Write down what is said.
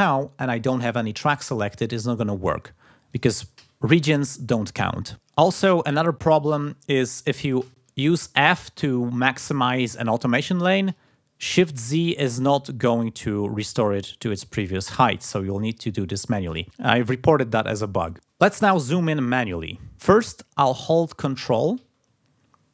now, and I don't have any track selected, it's not going to work because regions don't count. Also, another problem is if you use F to maximize an automation lane, Shift-Z is not going to restore it to its previous height, so you'll need to do this manually. I've reported that as a bug. Let's now zoom in manually. First, I'll hold Control